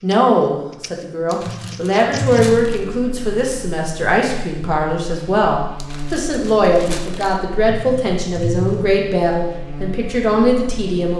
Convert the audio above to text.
No, said the girl. The laboratory work includes for this semester ice cream parlors as well. Innocent Loyalty forgot the dreadful tension of his own great battle and pictured only the tedium